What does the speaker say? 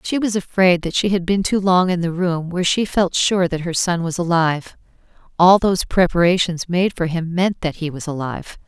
She was afraid that she had been too long in the room where she felt sure that her son was alive. All those preparations made for him meant that he was alive.